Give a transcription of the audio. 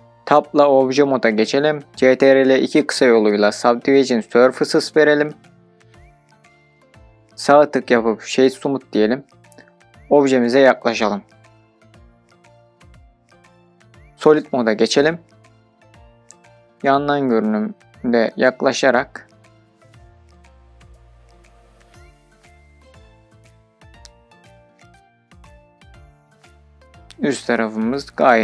Tab'la obje moda geçelim. CTRL2 kısa yoluyla Subdivision Surfaces verelim. Sağ tık yapıp Shade Smooth diyelim. Objemize yaklaşalım. Solid moda geçelim. Yandan görünümde yaklaşarak üst tarafımız gayet